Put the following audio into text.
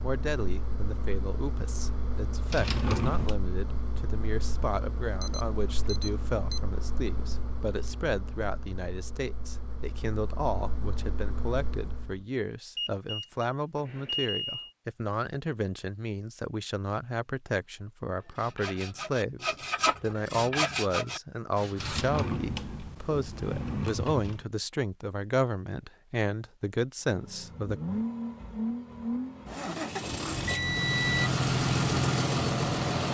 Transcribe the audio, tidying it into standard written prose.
more deadly than the fatal upas. Its effect was not limited to the mere spot of ground on which the dew fell from its leaves, but it spread throughout the United States. It kindled all which had been collected for years of inflammable material. If non-intervention means that we shall not have protection for our property in slaves, then I always was, and always shall be, opposed to it. It was owing to the strength of our government and the good sense of the